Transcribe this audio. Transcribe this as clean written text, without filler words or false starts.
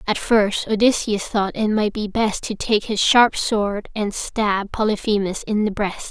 At first, Odysseus thought it might be best to take his sharp sword and stab Polyphemus in the breast.